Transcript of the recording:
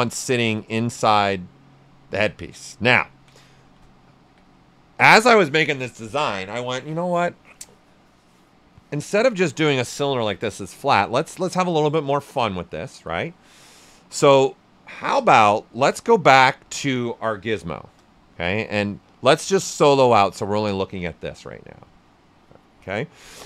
sitting inside the headpiece. Now, as I was making this design, I went, you know what? Instead of just doing a cylinder like this that's flat, let's have a little bit more fun with this, right? So how about let's go back to our gizmo, okay? And let's just solo out so we're only looking at this right now, okay?